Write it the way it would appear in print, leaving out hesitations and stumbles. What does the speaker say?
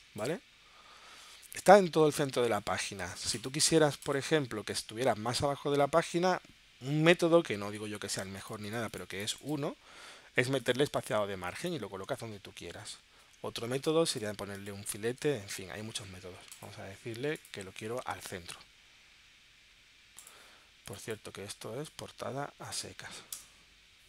¿vale? Está en todo el centro de la página. Si tú quisieras, por ejemplo, que estuviera más abajo de la página, un método, que no digo yo que sea el mejor ni nada, pero que es uno, es meterle espaciado de margen y lo colocas donde tú quieras. Otro método sería ponerle un filete, en fin, hay muchos métodos. Vamos a decirle que lo quiero al centro. Por cierto que esto es portada a secas.